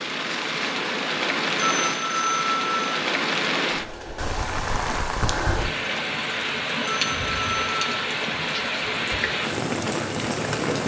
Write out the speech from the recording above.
(no speech)